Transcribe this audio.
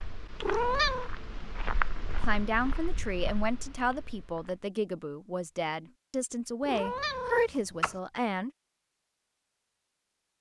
Climbed down from the tree and went to tell the people that the Gigaboo was dead. Distance away, heard his whistle and